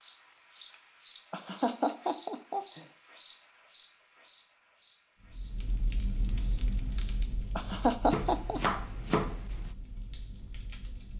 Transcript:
(no speech)